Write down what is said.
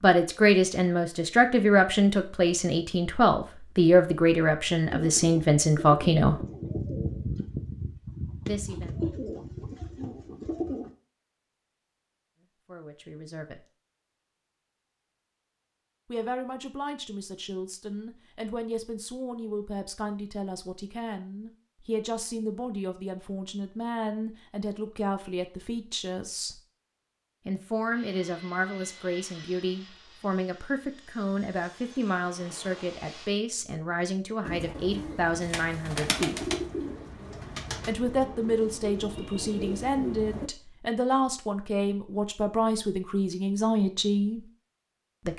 but its greatest and most destructive eruption took place in 1812, the year of the great eruption of the St. Vincent volcano. This event, for which we reserve it. We are very much obliged to Mr. Chilston, and when he has been sworn he will perhaps kindly tell us what he can. He had just seen the body of the unfortunate man, and had looked carefully at the features. In form it is of marvelous grace and beauty, forming a perfect cone about 50 miles in circuit at base and rising to a height of 8,900 feet. And with that the middle stage of the proceedings ended, and the last one came, watched by Bryce with increasing anxiety. The